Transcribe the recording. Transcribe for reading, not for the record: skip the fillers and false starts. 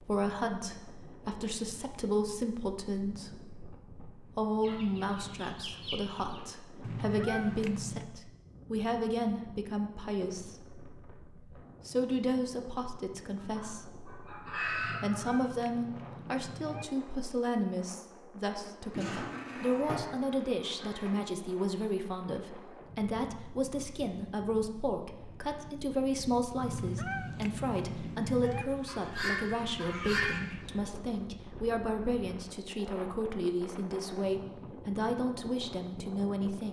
for a hunt after susceptible simpletons. All mousetraps for the heart have again been set. We have again become pious. So do those apostates confess, and some of them are still too pusillanimous thus to confess. There was another dish that Her Majesty was very fond of, and that was the skin of roast pork cut into very small slices and fried until it curls up like a rasher of bacon. Must think we are barbarians to treat our court ladies in this way, and I don't wish them to know anything.